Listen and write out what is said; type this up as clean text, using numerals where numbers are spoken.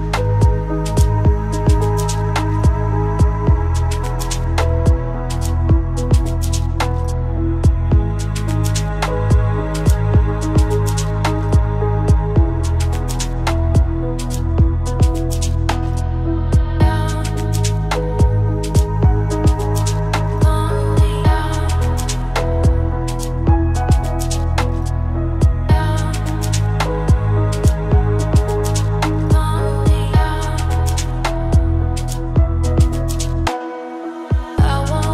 (no speech)